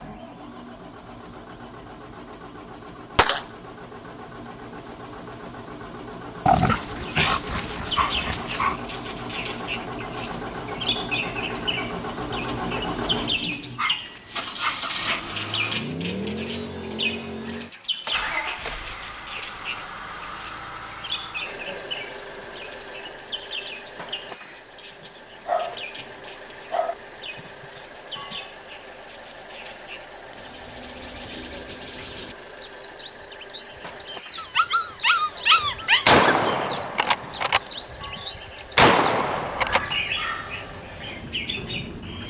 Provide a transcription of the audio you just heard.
(no speech)